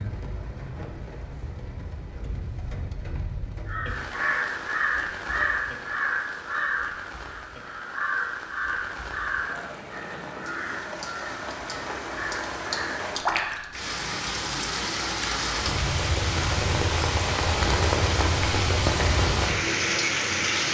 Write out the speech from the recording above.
(no speech)